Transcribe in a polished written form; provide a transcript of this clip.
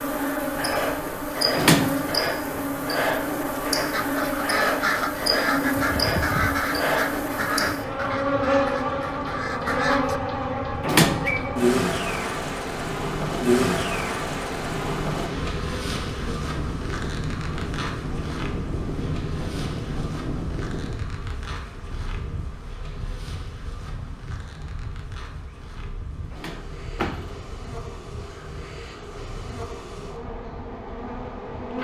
(no speech)